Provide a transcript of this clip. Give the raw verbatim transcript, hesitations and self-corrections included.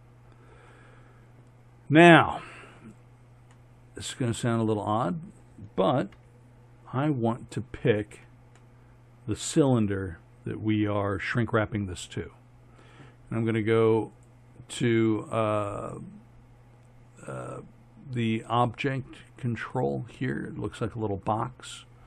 Now, this is going to sound a little odd, but I want to pick the cylinder that we are shrink wrapping this to. And I'm going to go to uh, uh, the object control here. It looks like a little box.